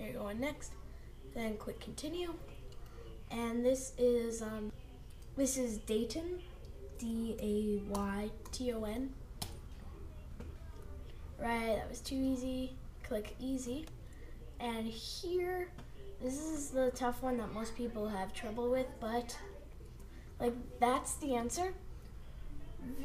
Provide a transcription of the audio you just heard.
There you go on next. Then click continue. And this is Dayton, D-A-Y-T-O-N. Right, that was too easy. Click easy. And here, this is the tough one that most people have trouble with, but like that's the answer.